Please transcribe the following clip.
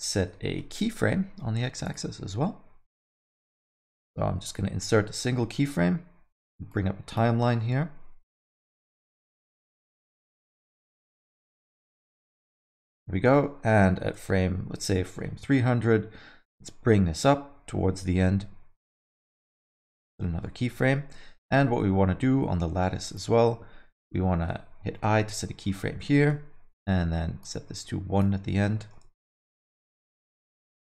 set a keyframe on the x-axis as well. So I'm just going to insert a single keyframe, bring up a timeline here. There we go, and at frame, let's say frame 300, let's bring this up towards the end. Another keyframe, and what we want to do on the lattice as well, we want to hit I to set a keyframe here, and then set this to 1 at the end.